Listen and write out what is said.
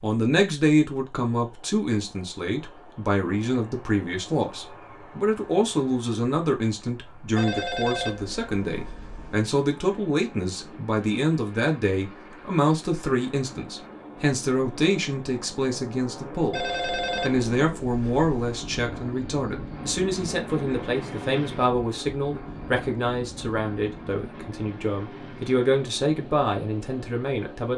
On the next day it would come up 2 instants late by reason of the previous loss, but it also loses another instant during the course of the second day, and so the total lateness by the end of that day amounts to 3 instants. Hence the rotation takes place against the pole, and is therefore more or less checked and retarded. As soon as he set foot in the place, the famous barber was signalled, recognised, surrounded, though it continued Joam, that you are going to say goodbye and intend to remain at Tabat